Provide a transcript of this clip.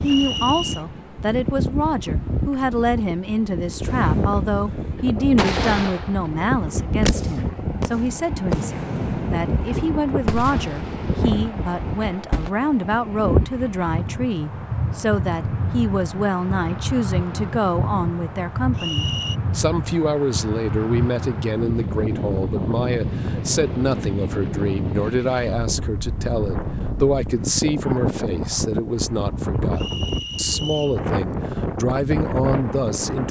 He knew also that it was Roger who had led him into this trap, although he deemed it done with no malice against him. So he said to himself that if he went with Roger he but went a roundabout road to the Dry Tree, so that he was well nigh choosing to go on with their company. Some few hours later we met again in the great hall, but Maia said nothing of her dream, nor did I ask her to tell it, though I could see from her face that it was not forgotten. Small a thing, driving on thus into